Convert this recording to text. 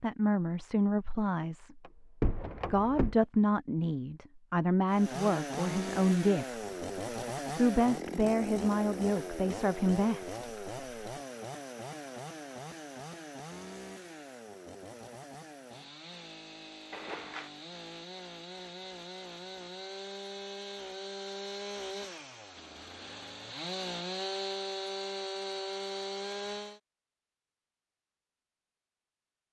that murmur soon replies, God doth not need either man's work or his own gifts. Who best bear his mild yoke, they serve him best.